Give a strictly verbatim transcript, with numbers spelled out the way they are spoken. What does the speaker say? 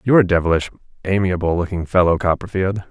You're a devilish, amiable-looking fellow, Copperfield.